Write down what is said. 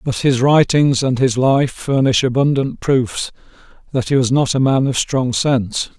But his writings and his life furnish abundant proofs that he was not a man of strong sense.